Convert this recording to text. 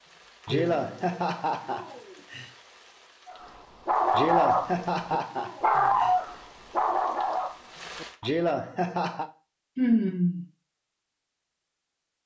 Gila. Gila. Gila.